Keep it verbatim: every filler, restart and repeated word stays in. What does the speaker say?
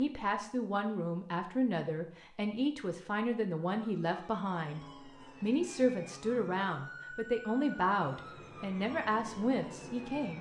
He passed through one room after another, and each was finer than the one he left behind. Many servants stood around, but they only bowed and never asked whence he came.